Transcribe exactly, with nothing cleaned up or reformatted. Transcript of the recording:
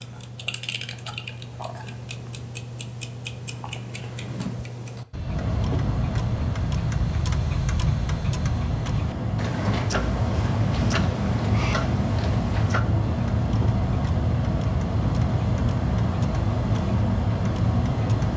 (no speech)